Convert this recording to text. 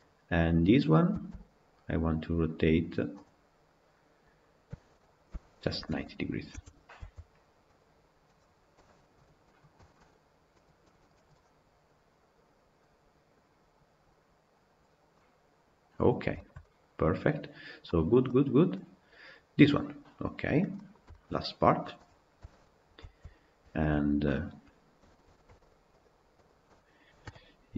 And this one I want to rotate just 90 degrees. Okay, perfect. So good. This one, okay, last part. And